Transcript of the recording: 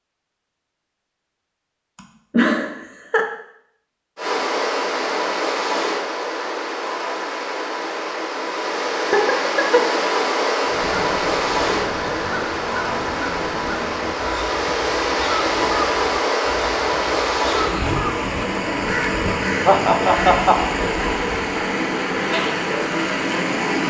(no speech)